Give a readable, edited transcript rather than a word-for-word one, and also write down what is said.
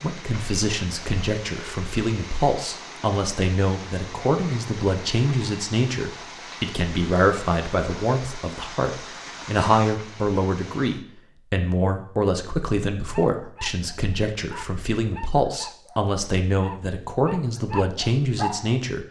What can physicians conjecture from feeling the pulse, unless they know that according as the blood changes its nature, it can be rarefied by the warmth of the heart in a higher or lower degree, and more or less quickly than before? Physicians conjecture from feeling the pulse, unless they know that according as the blood changes its nature,